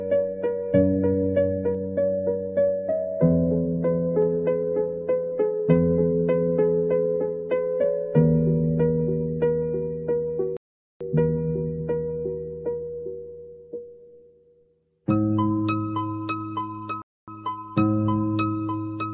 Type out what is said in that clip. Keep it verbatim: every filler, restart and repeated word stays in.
(no speech)